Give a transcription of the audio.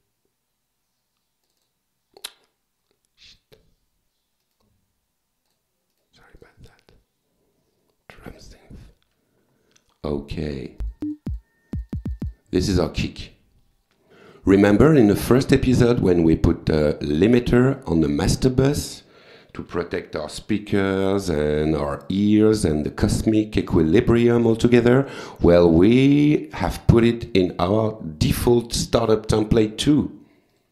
Sorry about that. Drum synth. Okay. This is our kick. Remember in the first episode when we put a limiter on the master bus to protect our speakers and our ears and the cosmic equilibrium altogether? Well, we have put it in our default startup template too.